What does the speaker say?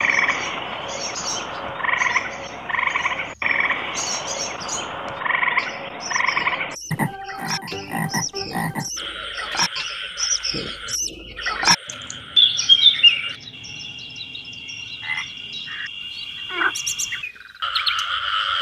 (no speech)